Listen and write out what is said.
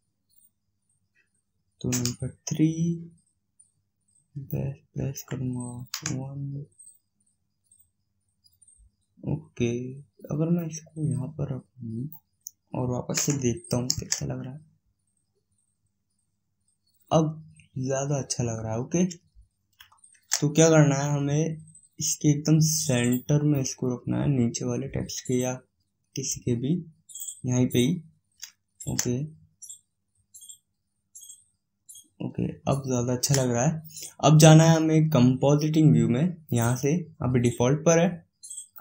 तो number 3 press करूँगा 1। Okay, अगर मैं इसको यहाँ पर रखूँ और वापस से देखता हूँ कैसा लग रहा है, अब ज़्यादा अच्छा लग रहा है। ओके, तो क्या करना है, हमें इसके एकदम सेंटर में इसको रखना है, नीचे वाले टेक्स्ट के या किसी के भी यहीं पे ही। ओके, अब ज़्यादा अच्छा लग रहा है। अब जाना है हमें कंपोजिटिंग व्यू में, यहाँ से अभी डिफ़ॉल्ट पर है